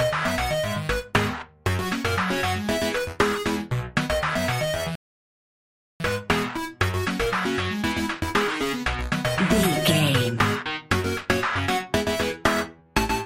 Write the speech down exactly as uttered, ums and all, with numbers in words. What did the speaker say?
(no speech)